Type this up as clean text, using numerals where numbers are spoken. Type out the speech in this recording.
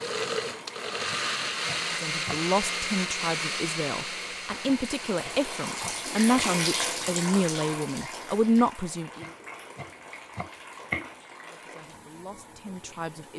The lost 10 tribes of Israel, and in particular Ephraim, a matter on which, as a mere laywoman, I would not presume. The lost 10 tribes of Israel.